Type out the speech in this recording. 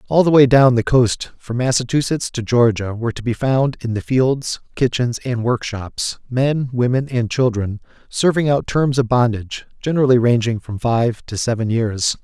All the way down the coast from Massachusetts to Georgia were to be found in the fields, kitchens, and workshops, men, women, and children, serving out terms of bondage, generally ranging from 5 to 7 years.